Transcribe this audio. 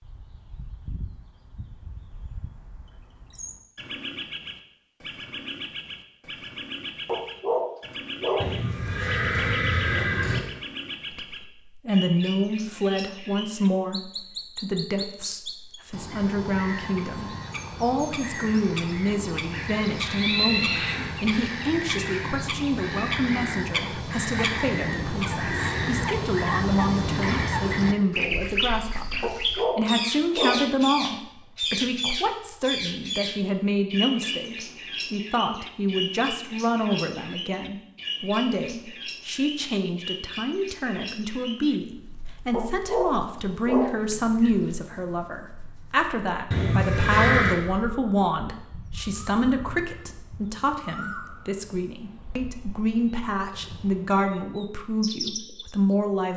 And the gnome fled once more to the depths of his underground kingdom. All his gloom and misery vanished in a moment, and he anxiously questioned the welcome messenger as to the fate of the princess. He skipped along among the turnips as nimble as a grasshopper, and had soon counted them all. But to be quite certain that he had made no mistake, he thought he would just run over them again. One day she changed a tiny turnip into a bee, and sent him off to bring her some news of her lover. After that, by the power of the wonderful wand, she summoned a cricket and taught him this greeting: "Great green patch in the garden will prove you with a more lively